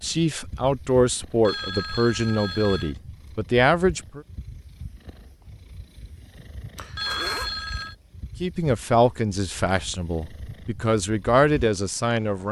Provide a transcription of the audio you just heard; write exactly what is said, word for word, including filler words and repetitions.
chief outdoor sport of the Persian nobility, but the average per keeping of falcons is fashionable because regarded as a sign of